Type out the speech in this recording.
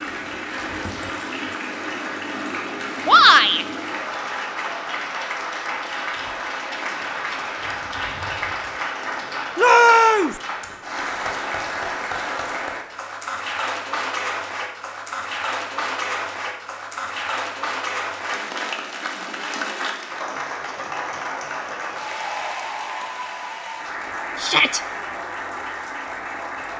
Why? No! Shit!